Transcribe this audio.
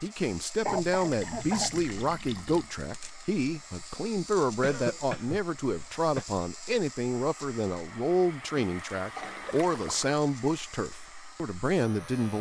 He came stepping down that beastly rocky goat track. He, a clean thoroughbred that ought never to have trod upon anything rougher than a rolled training track or the sound bush turf. Or a brand that didn't belong.